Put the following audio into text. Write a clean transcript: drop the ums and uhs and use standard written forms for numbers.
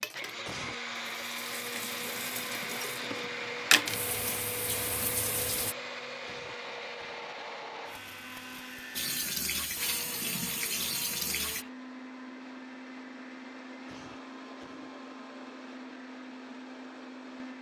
(no speech)